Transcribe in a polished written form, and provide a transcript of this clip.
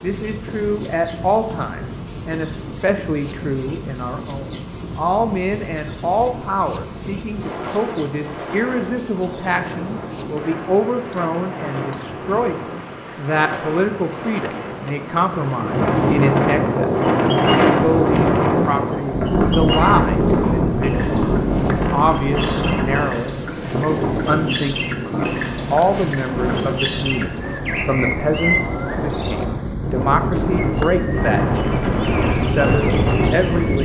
This is true at all times, and especially true in our own. All men and all powers seeking to cope with this irresistible passion will be overthrown and destroying that political freedom may compromise in its excess to the ability of the property of the lives of individuals, obvious, narrowest, and most unthinking of all the members of the community, from the peasant to the king. Democracy breaks that chain and severs every link